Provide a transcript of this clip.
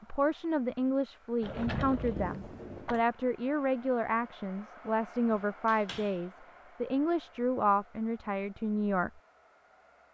A portion of the English fleet encountered them, but after irregular actions, lasting over 5 days, the English drew off and retired to New York.